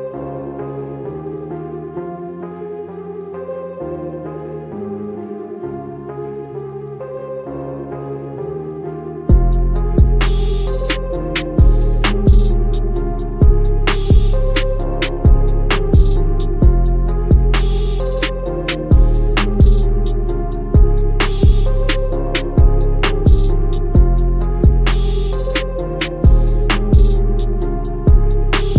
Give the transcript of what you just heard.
(no speech)